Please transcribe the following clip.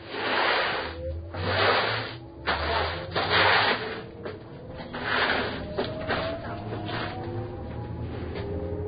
(no speech)